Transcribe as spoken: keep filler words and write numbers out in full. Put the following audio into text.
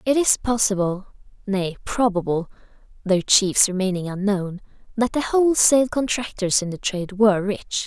It is possible, nay, probable, their chiefs remaining unknown, that the wholesale contractors in the trade were rich,